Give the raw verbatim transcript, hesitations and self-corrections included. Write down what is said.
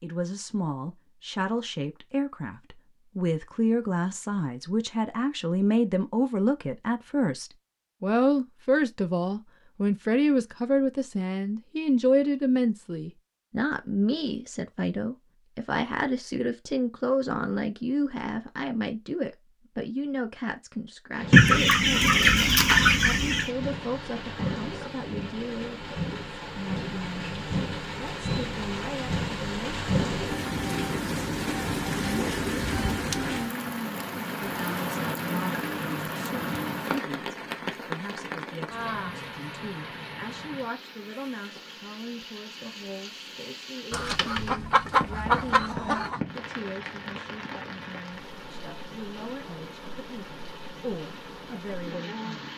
It was a small, shuttle-shaped aircraft, with clear glass sides, which had actually made them overlook it at first. Well, first of all, when Freddie was covered with the sand, he enjoyed it immensely. Not me, said Fido. If I had a suit of tin clothes on like you have, I might do it. But you know cats can scratch it. Have you told the folks at the house about your dear little kids? Let's take them right up to the next. Perhaps it was the extra too. As she watched the little mouse crawling towards the hole, scarcely able to move, writhing in the tears because she thought she stuck to the lower edge of the paper, or a very little